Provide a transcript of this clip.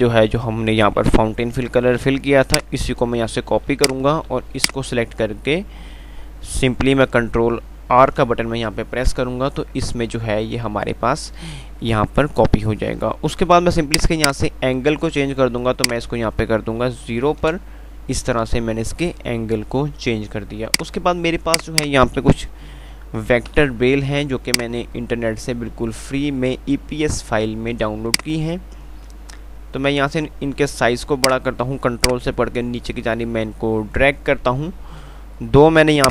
जो है जो हमने यहाँ पर फाउंटेन फिल कलर फिल किया था, इसी को मैं यहाँ से कॉपी करूँगा और इसको सिलेक्ट करके सिंपली मैं Ctrl+R का बटन मैं यहाँ पे प्रेस करूँगा तो इसमें जो है ये हमारे पास यहाँ पर कॉपी हो जाएगा। उसके बाद मैं सिंपली इसके यहाँ से एंगल को चेंज कर दूँगा, तो मैं इसको यहाँ पे कर दूँगा 0 पर। इस तरह से मैंने इसके एंगल को चेंज कर दिया। उसके बाद मेरे पास जो है यहाँ पे कुछ वेक्टर बेल हैं जो कि मैंने इंटरनेट से बिल्कुल फ्री में EPS फाइल में डाउनलोड की हैं। तो मैं यहाँ से इनके साइज़ को बड़ा करता हूँ, कंट्रोल से पढ़ के नीचे की जानिब मैं इनको ड्रैग करता हूँ। 2 मैंने यहाँ